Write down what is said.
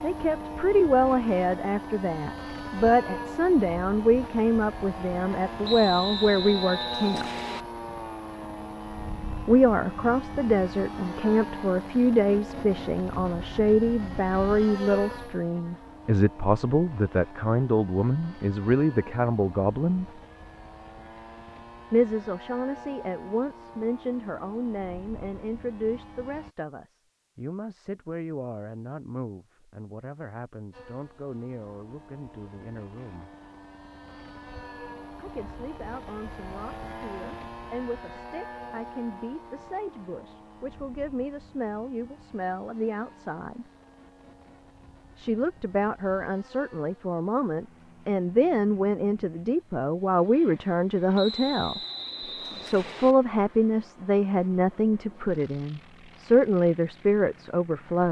They kept pretty well ahead after that, but at sundown we came up with them at the well where we were to camp. We are across the desert and camped for a few days fishing on a shady, bowery little stream. Is it possible that that kind old woman is really the Cannibal Goblin? Mrs. O'Shaughnessy at once mentioned her own name and introduced the rest of us. You must sit where you are and not move, and whatever happens, don't go near or look into the inner room. I can sleep out on some rocks here, and with a stick I can beat the sagebush, which will give me the smell you will smell of the outside. She looked about her uncertainly for a moment, and then went into the depot while we returned to the hotel. So full of happiness they had nothing to put it in. Certainly their spirits overflowed.